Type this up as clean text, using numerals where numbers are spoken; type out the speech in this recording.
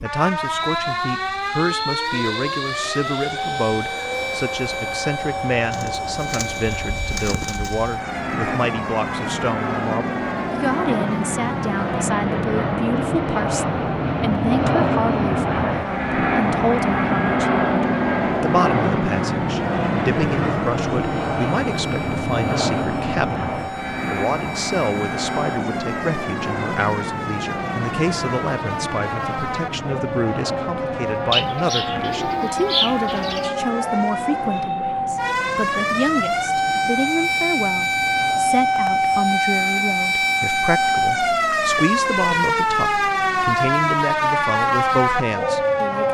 At times of scorching heat, hers must be a regular sybaritic abode, such as eccentric man has sometimes ventured to build underwater with mighty blocks of stone or marble. He got in and sat down beside the beautiful Parsley, and thanked her heartily for her help, and told her how much he loved her. At the bottom of the passage, dipping into the brushwood, we might expect to find a secret cabin, a wadded cell where the spider would take refuge in her hours of leisure. In the case of the labyrinth spider, the protection of the brood is complicated by another condition. The two elder brothers chose the more frequented ways, but the youngest, bidding them farewell, set out on the dreary road. If practicable, squeeze the bottom of the top, containing the neck of the funnel, with both hands.